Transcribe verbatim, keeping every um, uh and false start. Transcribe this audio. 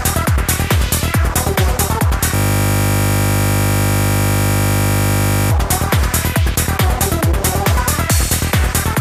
(no speech)